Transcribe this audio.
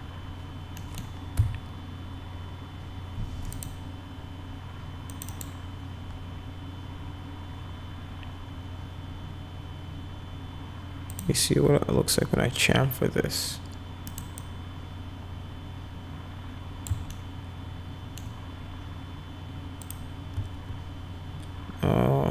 Let me see what it looks like when I chamfer this.